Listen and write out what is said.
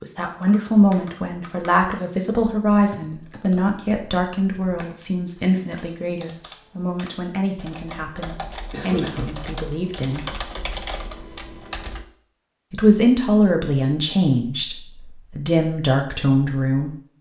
was that wonderful moment when, for lack of a visible horizon, the not yet darkened world seems infinitely greater, a moment when anything can happen, anything be believed in. It was intolerably unchanged, a dim, dark-toned room,